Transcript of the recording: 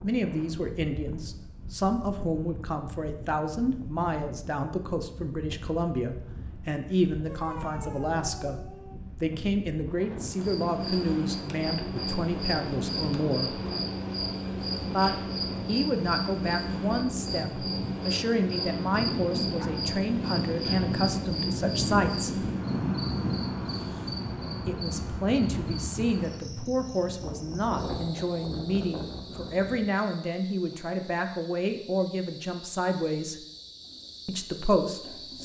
Many of these were Indians, some of whom would come for 1,000 miles down the coast from British Columbia and even the confines of Alaska. They came in the great cedar log canoes manned with 20 paddlers or more. But he would not go back one step, assuring me that my horse was a trained hunter and accustomed to such sights. It was plain to be seen that the poor horse was not enjoying the meeting, for every now and then he would try to back away or give a jump sideways. Reached the post,